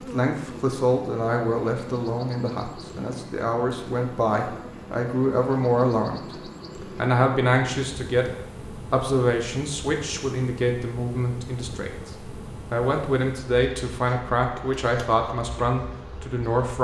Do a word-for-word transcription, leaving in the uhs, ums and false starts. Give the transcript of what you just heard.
Ninth Clissold and I were left alone in the hut, and as the hours went by, I grew ever more alarmed. And I have been anxious to get observations which would indicate the movement in the strait. I went with him today to find a crack which I thought must run to the north